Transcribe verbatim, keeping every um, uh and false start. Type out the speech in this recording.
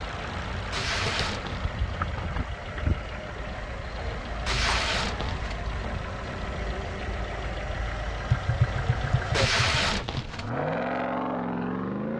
(no speech)